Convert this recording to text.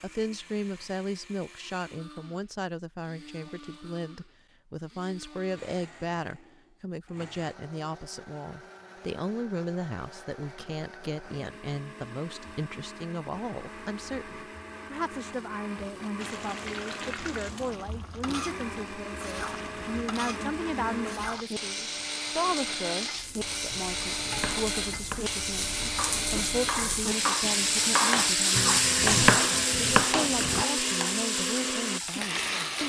A thin stream of Sally's milk shot in from one side of the firing chamber to blend with a fine spray of egg batter coming from a jet in the opposite wall. The only room in the house that we can't get in, and the most interesting of all, I'm certain. Perhaps I should have ironed it when this about you, but Peter, boy life, we're in different places, and he is now jumping about in the wildest trees. Father, sir, said Martin, to work with a suspicious man. Unfortunately, Mrs. Adams could not leave without me. It was so like Martin and knows the real thing is behind.